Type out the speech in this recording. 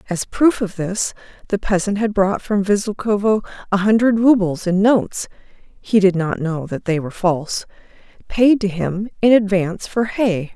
As proof of this, the peasant had brought from Vislukovo 100 rubles in notes. He did not know that they were false, paid to him in advance for hay.